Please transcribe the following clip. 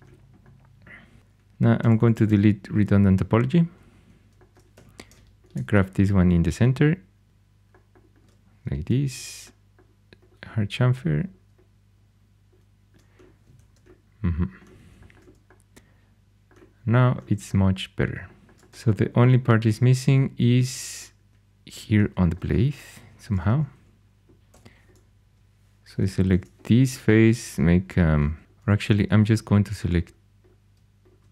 Now I'm going to delete redundant topology. I grab this one in the center, like this, hard chamfer. Now it's much better. So the only part is missing is here on the blade somehow. So I select this face, make, or actually I'm just going to select